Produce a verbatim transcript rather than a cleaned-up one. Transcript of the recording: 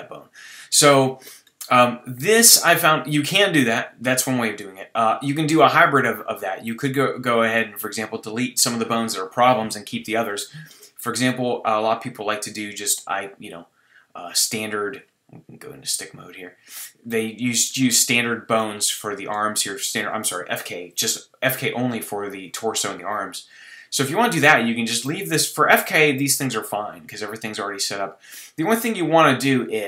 bone. So um, this I found you can do that. That's one way of doing it. Uh, you can do a hybrid of, of that. You could go, go ahead and, for example, delete some of the bones that are problems and keep the others. For example, a lot of people like to do just, I you know, uh, standard, we can go into stick mode here. They use, use standard bones for the arms here. Standard, I'm sorry, F K, just F K only for the torso and the arms. So if you want to do that, you can just leave this. For F K, these things are fine because everything's already set up. The only thing you want to do is